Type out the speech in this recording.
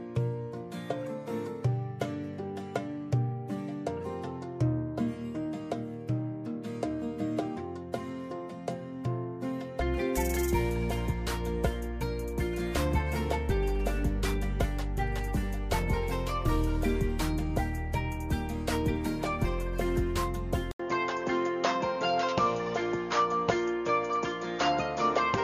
(no speech)